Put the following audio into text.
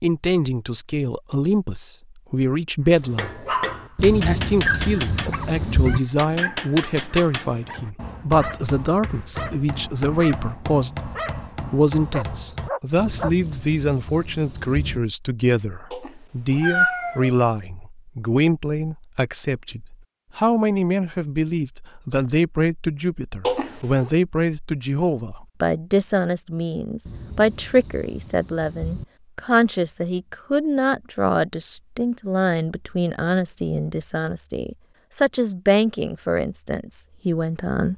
Intending to scale Olympus, we reach Bedlam. Any distinct feeling of actual desire would have terrified him. But the darkness which the vapor caused was intense. Thus lived these unfortunate creatures together. Dia relying, Gwynplaine accepted. How many men have believed that they prayed to Jupiter when they prayed to Jehovah? By dishonest means, by trickery, said Levin, conscious that he could not draw a distinct line between honesty and dishonesty, such as banking, for instance, he went on.